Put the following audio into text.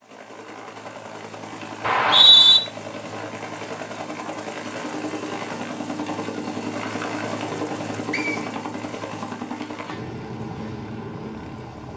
(no speech)